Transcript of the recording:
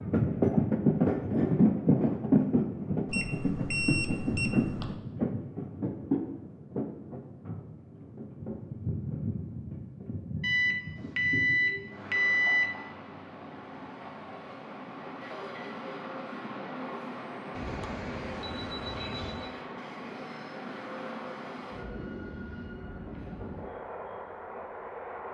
(no speech)